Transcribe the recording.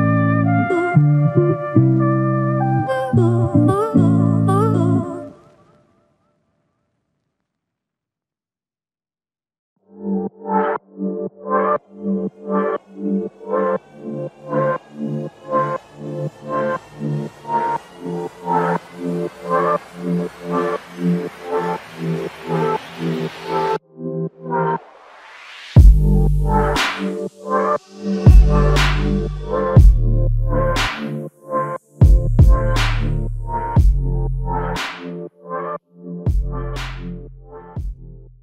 (no speech)